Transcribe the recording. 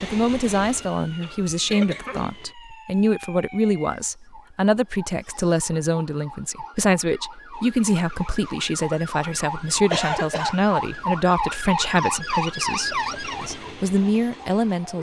But the moment his eyes fell on her, he was ashamed of the thought, and knew it for what it really was, another pretext to lessen his own delinquency. Besides which, you can see how completely she's identified herself with Monsieur de Chantel's nationality and adopted French habits and prejudices. Was the mere elemental